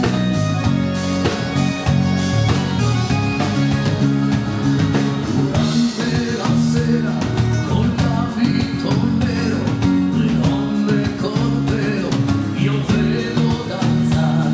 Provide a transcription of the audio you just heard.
(no speech)